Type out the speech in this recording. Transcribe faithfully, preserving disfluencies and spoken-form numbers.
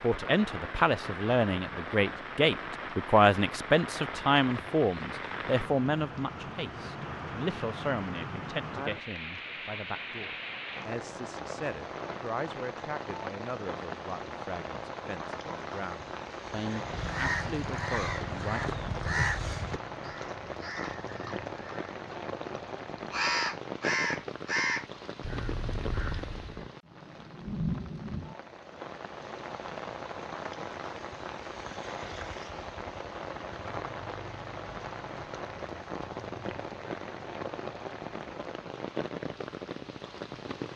for to enter the Palace of Learning at the Great Gate requires an expense of time and forms, therefore men of much haste, little ceremony are content to get in by the back door. As Sissy said it, her eyes were attracted by another of those rotten fragments of fence upon the ground. Claimed absolute authority and right.